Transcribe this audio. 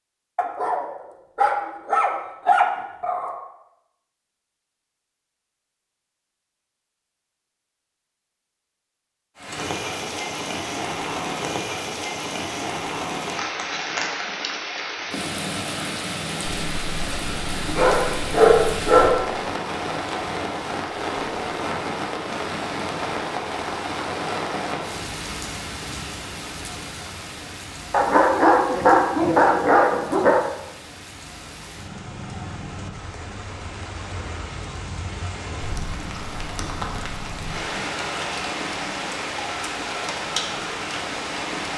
(no speech)